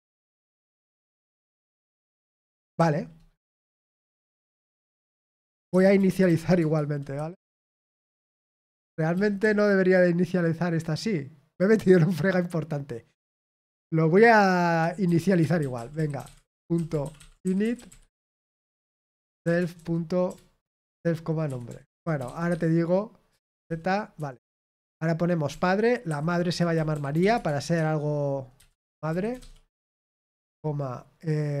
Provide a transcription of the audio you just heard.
Vale. Voy a inicializar igualmente, ¿vale? Realmente no debería de inicializar esta así. Me he metido en un frega importante. Lo voy a inicializar igual. Venga. Punto init self coma nombre. Bueno, ahora te digo z, vale. Ahora ponemos padre. La madre se va a llamar María para ser algo madre. Coma